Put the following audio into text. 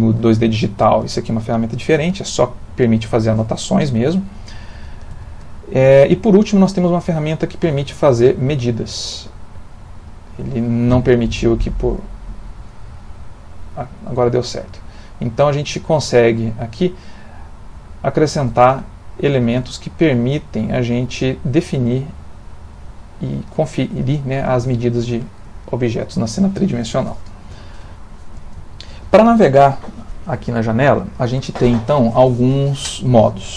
No 2D digital, isso aqui é uma ferramenta diferente, só permite fazer anotações mesmo. E por último, nós temos uma ferramenta que permite fazer medidas. Ele não permitiu aqui por... agora deu certo. Então a gente consegue aqui acrescentar elementos que permitem a gente definir e conferir, né, as medidas de objetos na cena tridimensional. Para navegar aqui na janela, a gente tem então alguns modos.